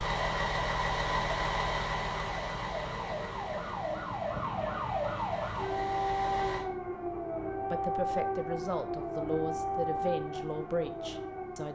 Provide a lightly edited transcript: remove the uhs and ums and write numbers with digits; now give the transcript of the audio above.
but the perfected result of the laws that avenge law breach.